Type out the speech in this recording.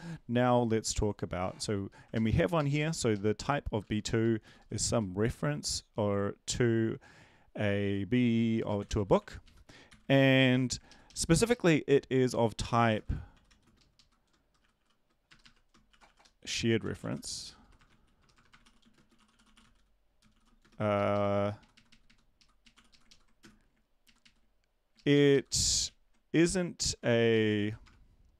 Now let's talk about, and we have one here, so the type of B2 is some reference or to a book, and specifically it is of type shared reference. It isn't a